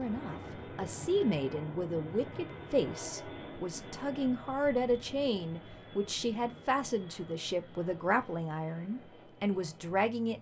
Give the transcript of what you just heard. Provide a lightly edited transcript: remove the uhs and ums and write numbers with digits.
enough, a sea maiden with a wicked face was tugging hard at a chain which she had fastened to the ship with a grappling iron, and was dragging it